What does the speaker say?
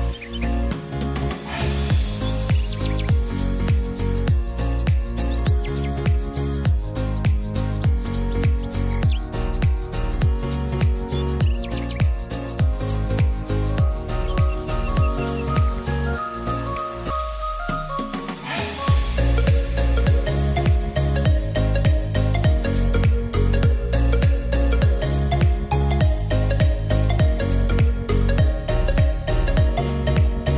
(no speech)